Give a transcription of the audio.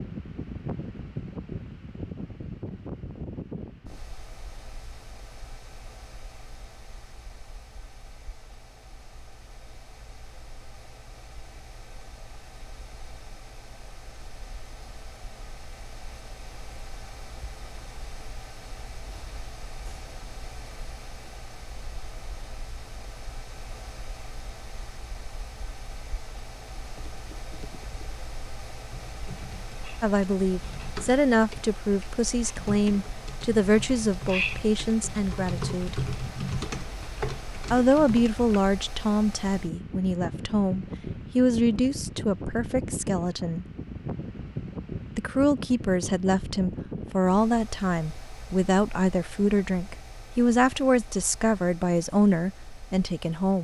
Have I believed, said enough to prove Pussy's claim to the virtues of both patience and gratitude. Although a beautiful large Tom Tabby when he left home, he was reduced to a perfect skeleton. The cruel keepers had left him for all that time without either food or drink. He was afterwards discovered by his owner and taken home.